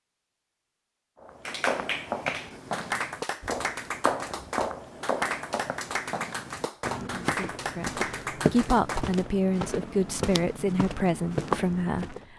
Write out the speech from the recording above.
Keep up an appearance of good spirits in her presence from her,